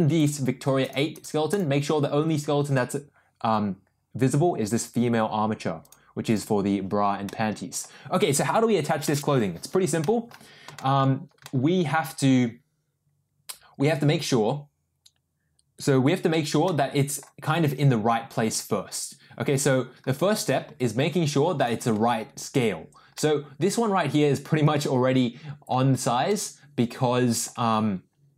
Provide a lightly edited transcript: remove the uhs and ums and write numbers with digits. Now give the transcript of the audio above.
this Victoria 8 skeleton, make sure the only skeleton that's visible is this female armature, which is for the bra and panties. Okay, so how do we attach this clothing? It's pretty simple. We have to make sure that it's kind of in the right place first. Okay, so the first step is making sure that it's the right scale. So this one right here is pretty much already on size because